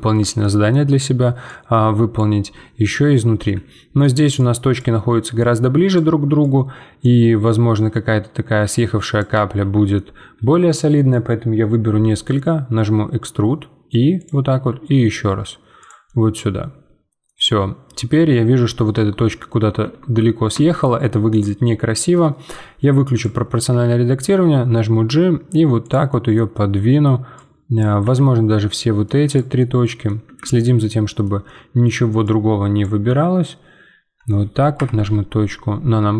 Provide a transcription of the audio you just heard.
дополнительное задание для себя выполнить еще изнутри. Но здесь у нас точки находятся гораздо ближе друг к другу, и, возможно, какая-то такая съехавшая капля будет более солидная, поэтому я выберу несколько, нажму Extrude и вот так вот, и еще раз вот сюда. Все, теперь я вижу, что вот эта точка куда-то далеко съехала, это выглядит некрасиво. Я выключу пропорциональное редактирование, нажму G и вот так вот ее подвину. Возможно, даже все вот эти 3 точки. Следим за тем, чтобы ничего другого не выбиралось. Вот так вот нажму точку на